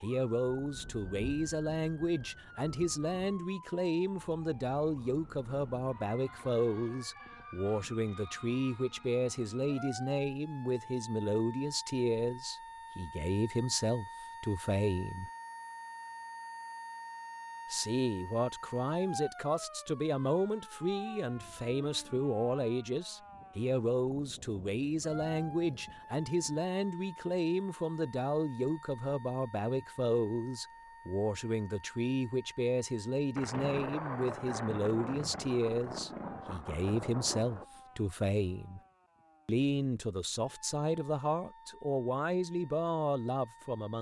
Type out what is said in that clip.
He arose to raise a language, and his land reclaim from the dull yoke of her barbaric foes, watering the tree which bears his lady's name with his melodious tears. He gave himself to fame. See what crimes it costs to be a moment free and famous through all ages. He arose to raise a language, and his land reclaim from the dull yoke of her barbaric foes, watering the tree which bears his lady's name with his melodious tears. He gave himself to fame. Lean to the soft side of the heart, or wisely bar love from among